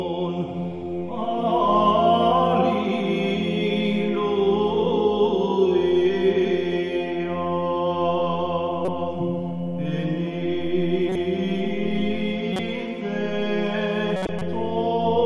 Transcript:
(no speech)